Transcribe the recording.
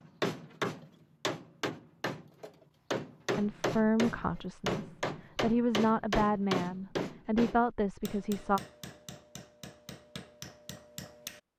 and firm consciousness that he was not a bad man, and he felt this because he saw